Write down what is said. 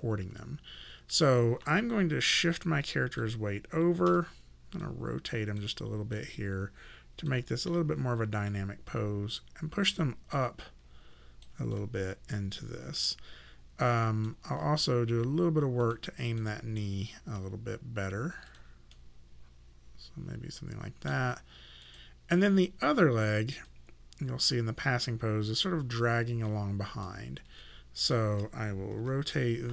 porting them. So I'm going to shift my character's weight over. I'm going to rotate them just a little bit here to make this a little bit more of a dynamic pose and push them up a little bit into this. I'll also do a little bit of work to aim that knee a little bit better. So maybe something like that. And then the other leg, you'll see in the passing pose, is sort of dragging along behind. So I will rotate